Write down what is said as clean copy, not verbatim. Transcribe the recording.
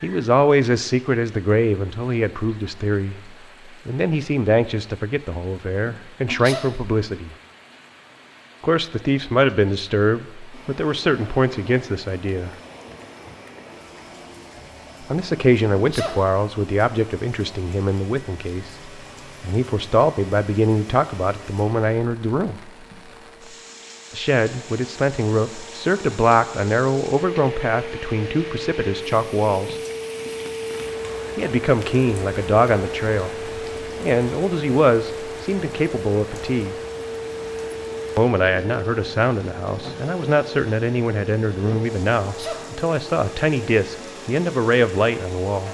He was always as secret as the grave until he had proved his theory, and then he seemed anxious to forget the whole affair and shrank from publicity. Of course, the thieves might have been disturbed, but there were certain points against this idea. On this occasion I went to Quarles with the object of interesting him in the Withan case, and he forestalled me by beginning to talk about it the moment I entered the room. The shed, with its slanting roof, served to block a narrow, overgrown path between two precipitous chalk walls. He had become keen, like a dog on the trail, and, old as he was, seemed incapable of fatigue. For a moment I had not heard a sound in the house, and I was not certain that anyone had entered the room even now, until I saw a tiny disc, the end of a ray of light on the wall.